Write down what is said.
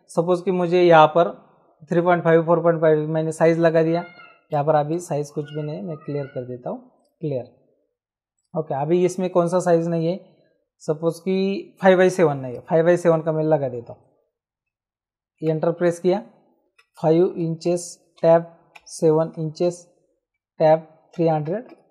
Suppose कि मुझे यहाँ पर 3.5 4.5 मैंने साइज़ लगा दिया। यहाँ पर अभी साइज़ कुछ भी नहीं, मैं क्लियर कर देता हूँ, क्लियर। ओके, अभी इसमें कौन सा साइज़ नहीं है, सपोज़ कि 5/7 नहीं है, 5/7 का मैं लगा देता हूँ। एंटर प्रेस किया, 5 इंचेस टैब 7 इंचेस टैब 300